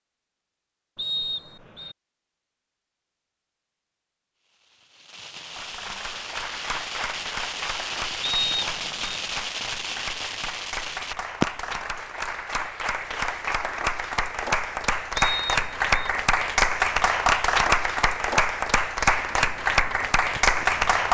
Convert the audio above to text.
(no speech)